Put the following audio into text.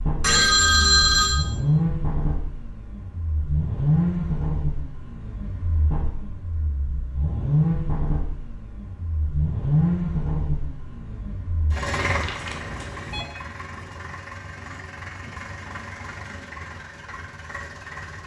(no speech)